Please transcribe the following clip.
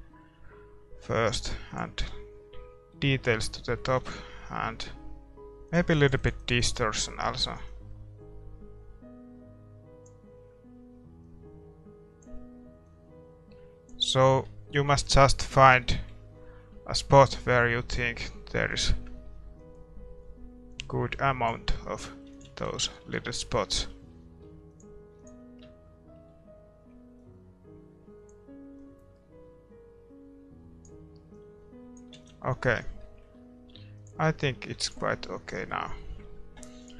first, and details to the top, and maybe a little bit distortion also. So you must just find a spot where you think there is good amount of those little spots. Okay, I think it's quite okay now.